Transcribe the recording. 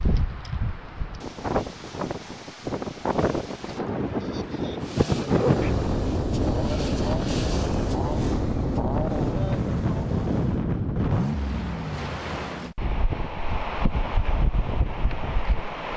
(no speech)